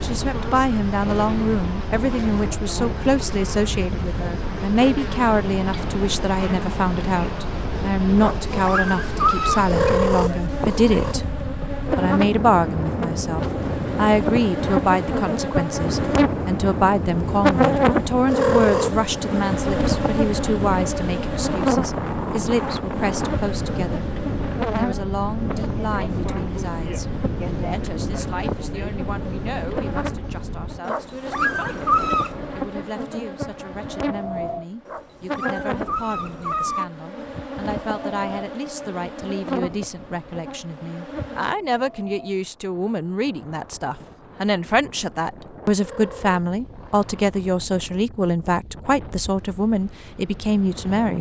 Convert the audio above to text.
She swept by him down the long room, everything in which was so closely associated with her. I may be cowardly enough to wish that I had never found it out. I am not coward enough to keep silent any longer. I did it. But I made a bargain with myself. I agreed to abide the consequences, and to abide them calmly. A torrent of words rushed to the man's lips, but he was too wise to make excuses. His lips were pressed close together, and there was a long, deep line between his eyes. Yet that, as this life is the only one we know, we must adjust ourselves to it as we find it. It would have left you such a wretched memory of me. You could never have pardoned me the scandal, and I felt that I had at least the right to leave you a decent recollection of me. I never can get used to a woman reading that stuff, and in French at that. I was of good family, altogether your social equal, in fact, quite the sort of woman it became you to marry.